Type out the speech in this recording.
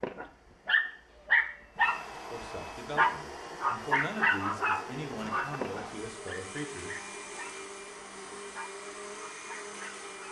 or self-development, and for none of these is anyone accountable to his fellow creatures.